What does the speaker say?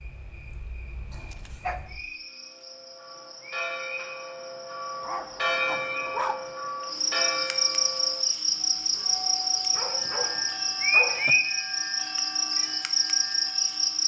(no speech)